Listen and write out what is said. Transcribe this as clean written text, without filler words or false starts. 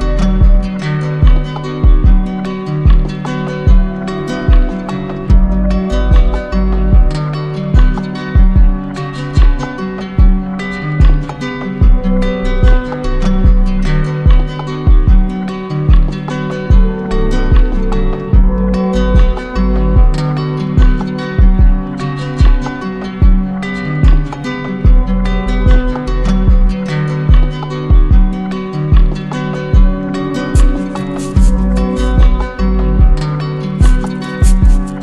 (no speech)